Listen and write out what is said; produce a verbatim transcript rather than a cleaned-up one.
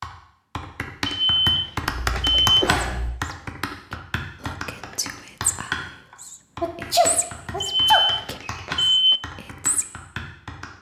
into its eyes. It sees.